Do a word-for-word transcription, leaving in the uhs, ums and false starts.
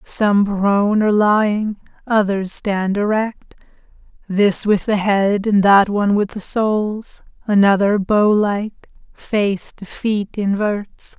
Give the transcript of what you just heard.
Some prone or lying, others stand erect, this with the head and that one with the soles, another bow-like, face to feet inverts.